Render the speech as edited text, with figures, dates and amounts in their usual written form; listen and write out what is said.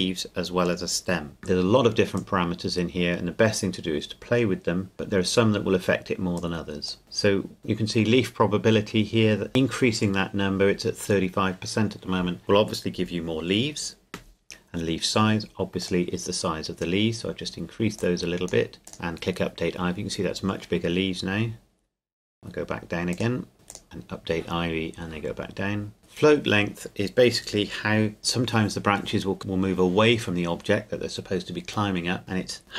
leaves as well as a stem. There's a lot of different parameters in here, and the best thing to do is to play with them, but there are some that will affect it more than others. So you can see leaf probability here, that increasing that number, it's at 35% at the moment, will obviously give you more leaves. And leaf size obviously is the size of the leaves, so I've just increased those a little bit, and click update ivy. You can see that's much bigger leaves now. I'll go back down again and update ivy, and they go back down. Float length is basically how sometimes the branches will move away from the object that they're supposed to be climbing up, and it's